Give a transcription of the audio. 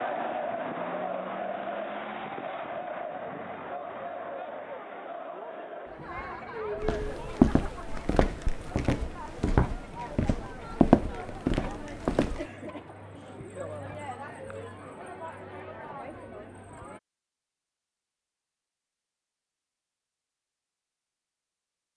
(no speech)